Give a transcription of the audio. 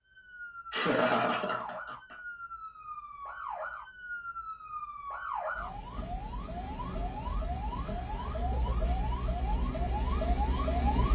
(no speech)